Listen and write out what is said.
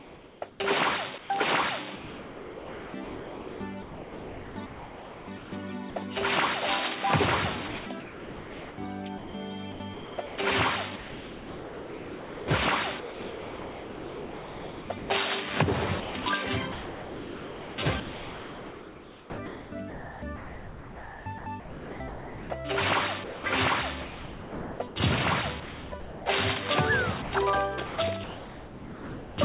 (no speech)